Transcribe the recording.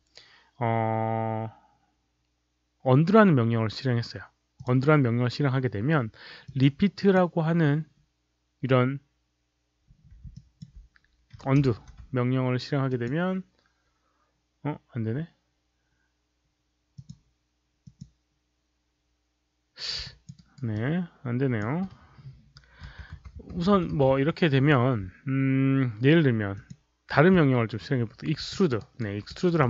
undo라는 명령을 실행했어요. undo라는 명령을 실행하게 되면 repeat라고 하는 이런 undo 명령을 실행하게 되면 안되네. 네, 안되네요. 우선 뭐 이렇게 되면 예를 들면 다른 명령을 좀 실행해 보도록 extrude. 네, extrude를